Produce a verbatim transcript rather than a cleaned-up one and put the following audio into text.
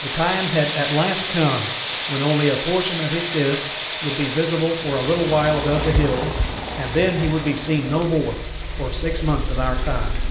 The time had at last come when only a portion of his disc would be visible for a little while above the hill, and then he would be seen no more for six months of our time.